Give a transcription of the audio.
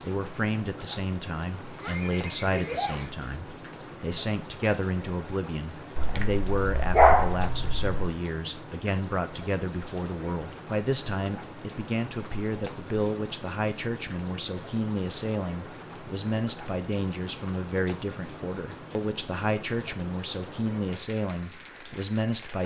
They were framed at the same time, and laid aside at the same time. They sank together into oblivion, and they were, after the lapse of several years, again brought together before the world. By this time it began to appear that the bill which the High Churchmen were so keenly assailing was menaced by dangers from a very different quarter.